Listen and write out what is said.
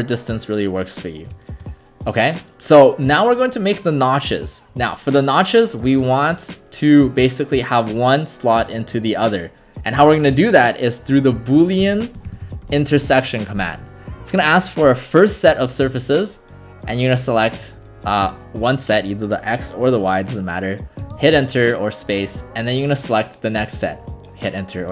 distance really works for you. Okay, so now we're going to make the notches. Now for the notches, we want to basically have one slot into the other. And how we're going to do that is through the Boolean intersection command. It's going to ask for a first set of surfaces, and you're going to select one set, either the X or the Y, doesn't matter. Hit enter or space, and then you're going to select the next set. Hit enter